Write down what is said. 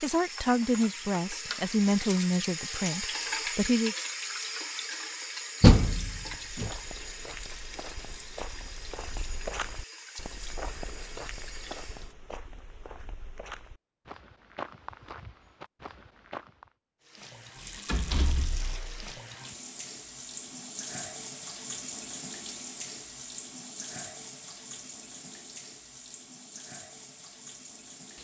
His heart tugged in his breast as he mentally measured the print, but he did.